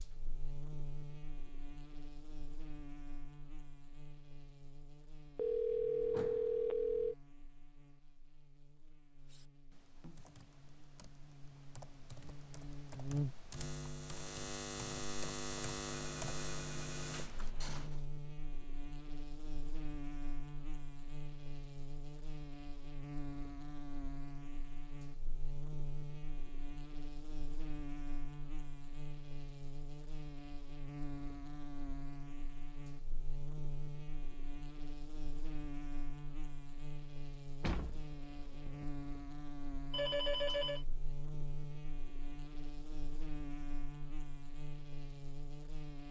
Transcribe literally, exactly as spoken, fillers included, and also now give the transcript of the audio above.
(no speech)